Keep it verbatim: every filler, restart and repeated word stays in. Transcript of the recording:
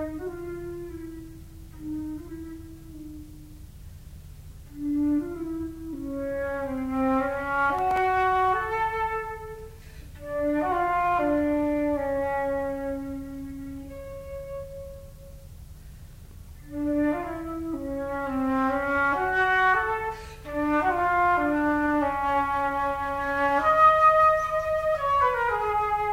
(no speech)